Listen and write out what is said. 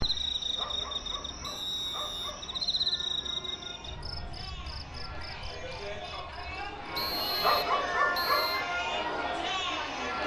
(no speech)